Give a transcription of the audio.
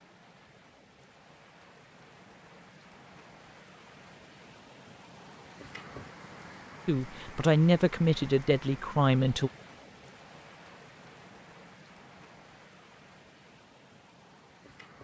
But I never committed a deadly crime until